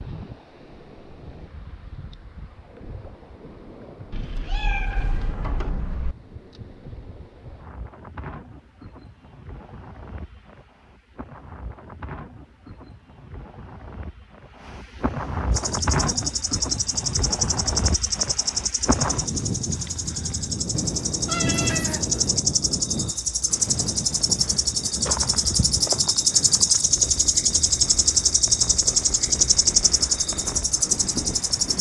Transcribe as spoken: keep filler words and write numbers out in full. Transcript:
(no speech)